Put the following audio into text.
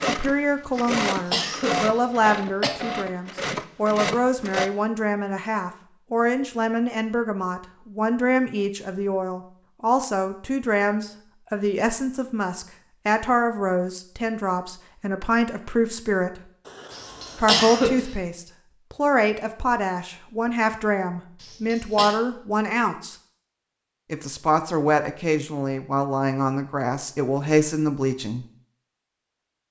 Superior cologne water. Oil of lavender 2 drams. Oil of rosemary 1 dram and a half. Orange, lemon, and bergamot 1 dram each of the oil. Also 2 drams of the essence of musk, attar of rose 10 drops, and a pint of proof spirit. Charcoal toothpaste. Chlorate of potash 1/2 dram. Mint water 1 ounce. If the spots are wet occasionally while lying on the grass, it will hasten the bleaching.